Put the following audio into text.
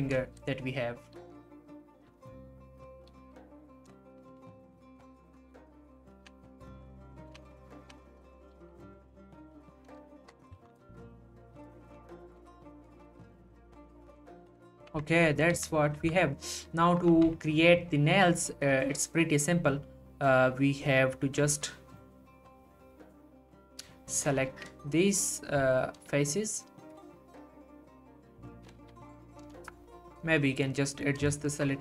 finger that we have. Okay, that's what we have. Now to create the nails, it's pretty simple. We have to just select these faces. Maybe you can just adjust this a little